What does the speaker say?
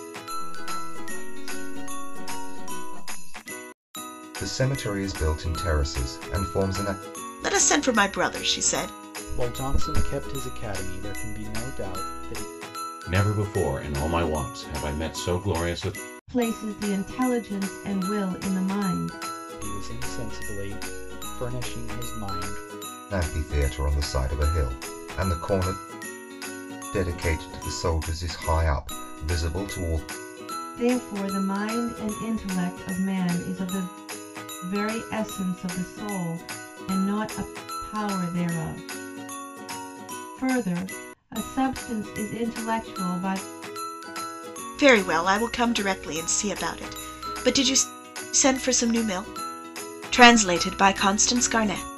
The cemetery is built in terraces and forms an... Let us send for my brother, she said. While Johnson kept his academy, there can be no doubt that he... Never before in all my walks have I met so glorious a... Places the intelligence and will in the mind. He was insensibly furnishing his mind. Amphitheatre on the side of a hill, and the corner dedicated to the soldiers is high up, visible to all. Therefore the mind and intellect of man is of the very essence of the soul, and not a power thereof. Further, a substance is intellectual by... Very well, I will come directly and see about it. But did you send for some new milk? Translated by Constance Garnett.